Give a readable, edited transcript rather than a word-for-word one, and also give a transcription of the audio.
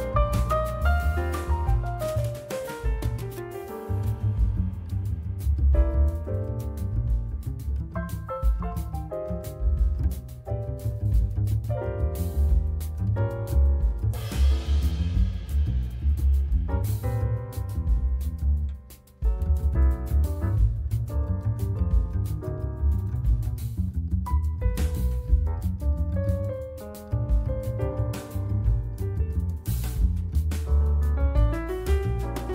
(no speech)